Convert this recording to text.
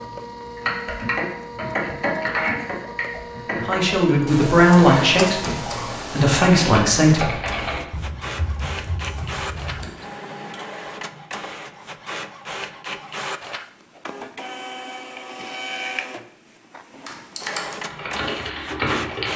High-shouldered, with a brow like Shakespeare and a face like Satan.